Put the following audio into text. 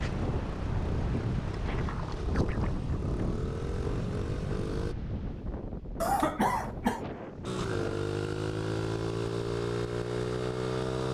(no speech)